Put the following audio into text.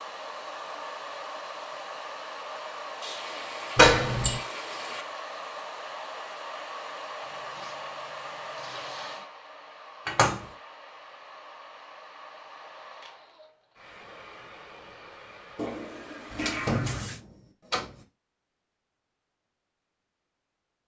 (no speech)